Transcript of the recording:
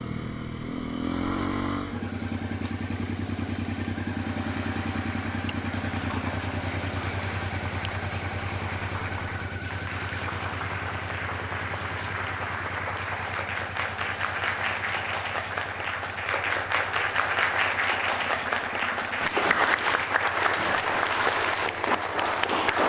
(no speech)